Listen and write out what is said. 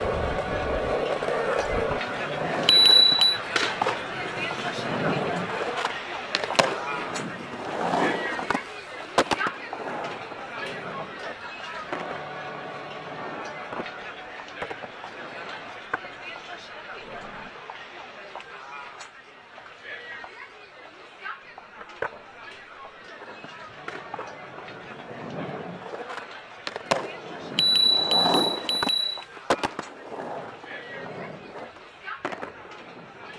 (no speech)